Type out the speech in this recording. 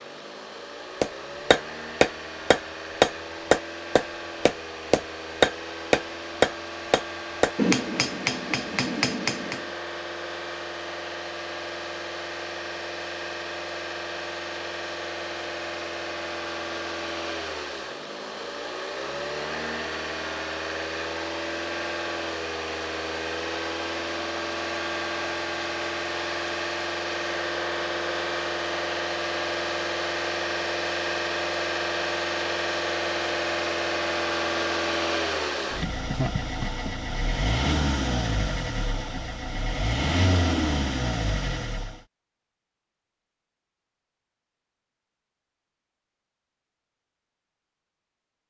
(no speech)